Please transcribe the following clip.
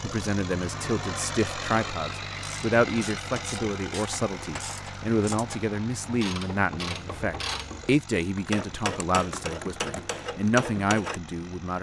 who presented them as tilted, stiff tripods, without either flexibility or subtlety, and with an altogether misleading monotony of effect. 8th day he began to talk aloud instead of whispering, and nothing I could do would moderate